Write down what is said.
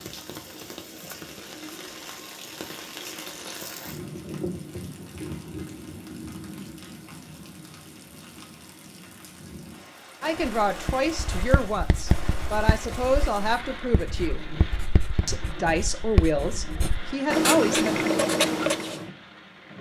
I can draw twice to your once, but I suppose I'll have to prove it to you. Dice or wheels, he had always had...